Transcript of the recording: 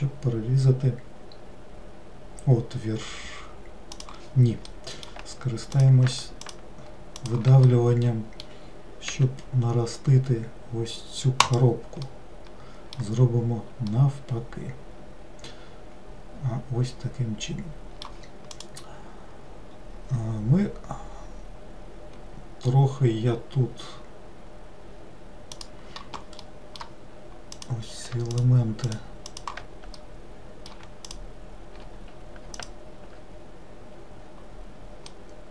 щоб перерізати отвір. Ні. Скористаємось видавлюванням, щоб наростити ось цю коробку. Зробимо навпаки. Ось таким чином. Я тут ось ці елементи